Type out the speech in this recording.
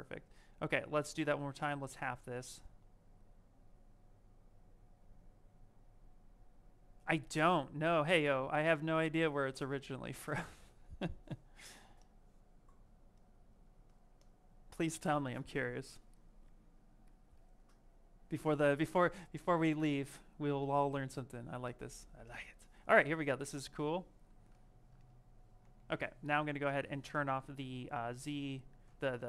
Perfect. Okay, let's do that one more time. Let's half this. I don't know. Hey, yo, I have no idea where it's originally from. Please tell me. I'm curious. Before we leave, we'll all learn something. I like this. I like it. All right, here we go. This is cool. Okay, now I'm going to go ahead and turn off the the